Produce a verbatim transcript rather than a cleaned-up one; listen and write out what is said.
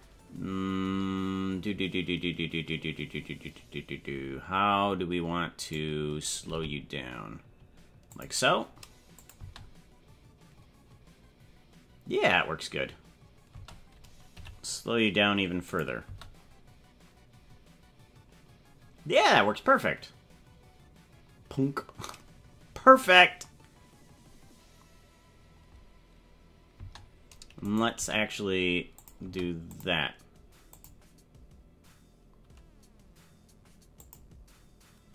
Mm, do, do, do, do, do, do, do, do, do, do, do, do, do, do. How do we want to slow you down? Like so? Yeah, it works good. Slow you down even further. Yeah, that works perfect. Punk. Perfect! Let's actually do that.